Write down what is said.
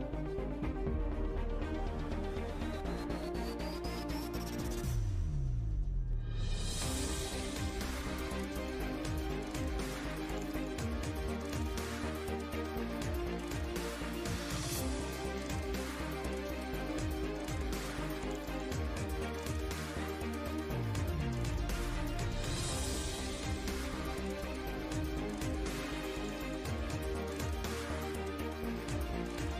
(no speech)